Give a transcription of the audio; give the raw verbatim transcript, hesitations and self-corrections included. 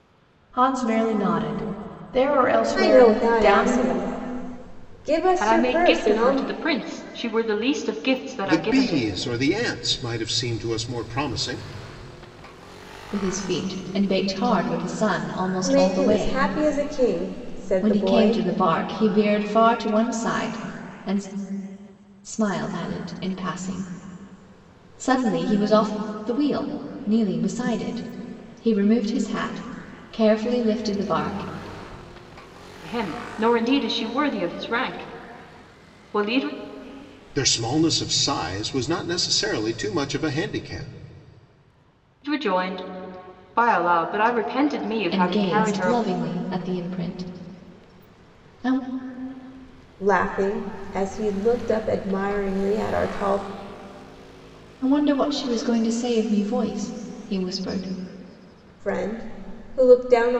Hans merely nodded. There or elsewhere, down in the... Give us Had your I made gifts of her to the prince, she were the least of gifts that the are given to... The bees or the ants might have seemed to us more promising. With his feet, and baked hard with the sun almost all the way. As happy as a king, said when the boy. When he came to the bark, he veered far to one side, and smiled at it in passing. Suddenly he was off the wheel, kneeling beside it. He removed his hat, carefully lifted the bark. Him, nor indeed is she worthy of his rank. Well, lead... Their smallness of size was not necessarily too much of a handicap. Rejoined, by Allah, but I repented me of and having carried her... And gazed lovingly at the imprint. Oh. Laughing, as he looked up admiringly at our tall... I wonder what she was going to say of me voice, he whispered. Friend, who looked down